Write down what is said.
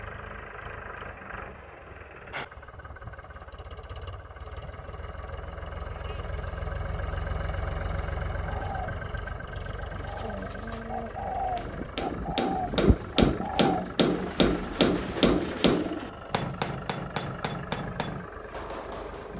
(no speech)